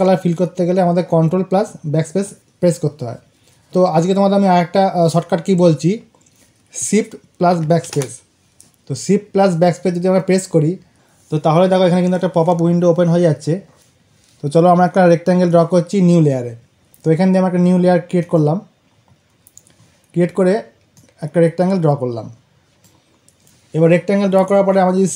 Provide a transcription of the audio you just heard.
Colour feel করতে গেলে আমাদের কন্ট্রোল প্লাস ব্যাকস্পেস প্রেস করতে হয়। তো আজকে তোমাদের আমি আরেকটা শর্টকাট কি বলছি, শিফট প্লাস ব্যাকস্পেস। তো শিফট প্লাস ব্যাকস্পেস যদি আমরা প্রেস করি তো তাহলে দেখো এখানে কিন্তু একটা পপ আপ উইন্ডো ওপেন হয়ে যাচ্ছে। তো চলো আমরা একটা রেক্ট্যাঙ্গেল ড্র করছি নিউ লেয়ারে। তো এখান দিয়ে আমরা একটা নিউ লেয়ার ক্রিয়েট করলাম, ক্রিয়েট করে একটা রেক্ট্যাঙ্গেল ড্র করলাম। এবার রেক্ট্যাঙ্গেল ড্র করার পরে আমরা যদি